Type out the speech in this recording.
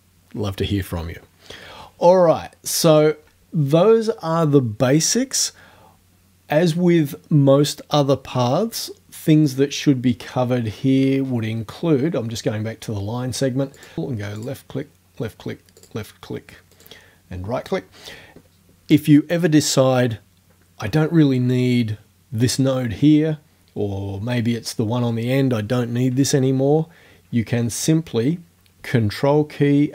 Love to hear from you. All right, so those are the basics. As with most other paths, things that should be covered here would include, I'm just going back to the line segment and go left click, left click, left click, and right click. If you ever decide, I don't really need this node here, or maybe it's the one on the end, I don't need this anymore, you can simply Control key